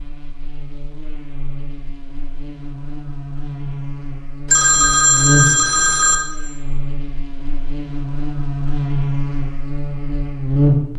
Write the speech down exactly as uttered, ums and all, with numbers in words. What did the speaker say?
(no speech)